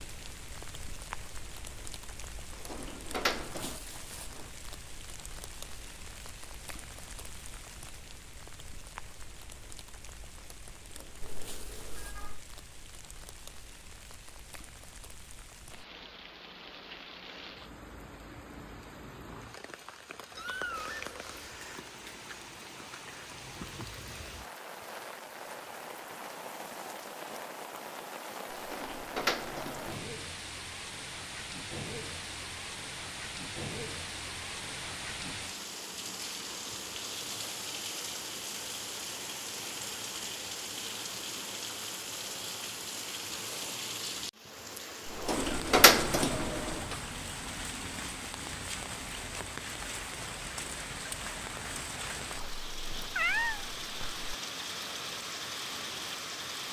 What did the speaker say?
(no speech)